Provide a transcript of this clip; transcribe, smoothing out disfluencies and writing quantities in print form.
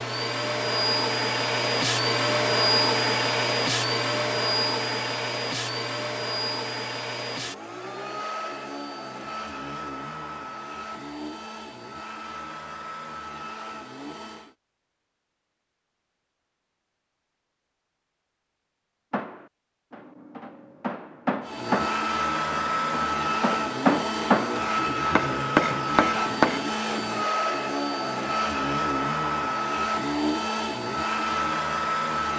(no speech)